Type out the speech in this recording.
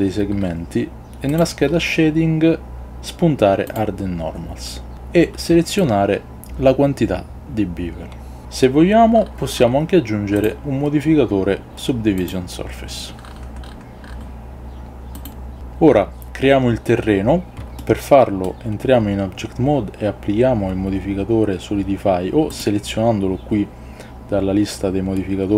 dei segmenti e nella scheda shading spuntare hard and normals e selezionare la quantità di bevel. Se vogliamo possiamo anche aggiungere un modificatore subdivision surface. Ora creiamo il terreno. Per farlo entriamo in Object Mode e applichiamo il modificatore Solidify o selezionandolo qui dalla lista dei modificatori